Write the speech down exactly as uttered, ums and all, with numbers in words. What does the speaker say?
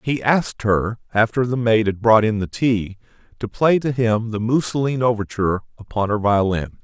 He asked her, after the maid had brought in the tea, to play to him the Musoline overture upon her violin.